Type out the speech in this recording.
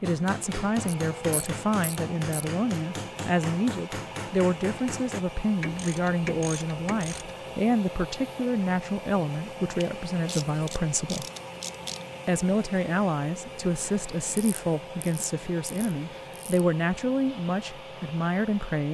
It is not surprising, therefore, to find that in Babylonia, as in Egypt, there were differences of opinion regarding the origin of life and the particular natural element which represented the vital principle. As military allies to assist a city folk against a fierce enemy, they were naturally much admired and praised,